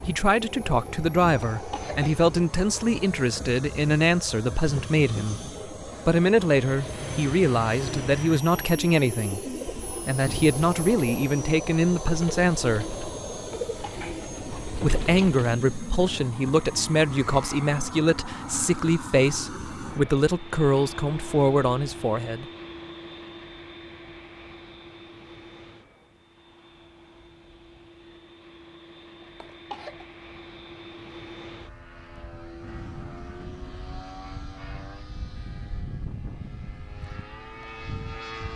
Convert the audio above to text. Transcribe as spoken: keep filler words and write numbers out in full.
He tried to talk to the driver, and he felt intensely interested in an answer the peasant made him. But a minute later, he realized that he was not catching anything, and that he had not really even taken in the peasant's answer. With anger and repulsion, he looked at Smerdyukov's emasculate, sickly face, with the little curls combed forward on his forehead.